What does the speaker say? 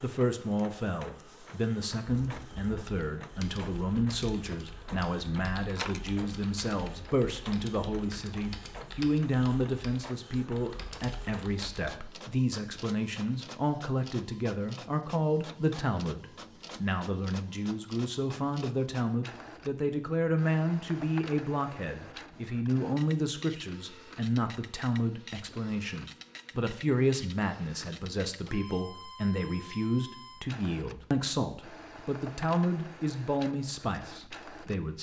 The first wall fell, then the second and the third, until the Roman soldiers, now as mad as the Jews themselves, burst into the holy city, hewing down the defenseless people at every step. These explanations, all collected together, are called the Talmud. Now the learned Jews grew so fond of their Talmud that they declared a man to be a blockhead if he knew only the scriptures and not the Talmud explanation. But a furious madness had possessed the people, and they refused to yield. Like salt, but the Talmud is balmy spice, they would